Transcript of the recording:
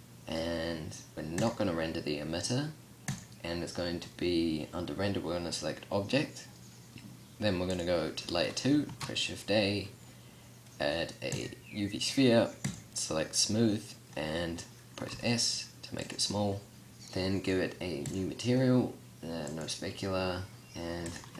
and we're not going to render the emitter, and it's going to be under render, we're going to select object, then we're going to go to layer 2, press Shift A, add a UV sphere, select smooth and press S to make it small, then give it a new material, no specular, and